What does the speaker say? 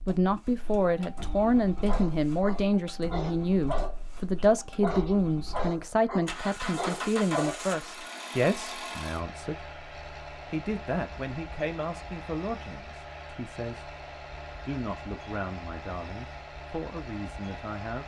but not before it had torn and bitten him more dangerously than he knew, for the dusk hid the wounds, and excitement kept him from feeling them at first. Yes, I answered. He did that when he came asking for lodgings, he says. Do not look round, my darling, for a reason that I have.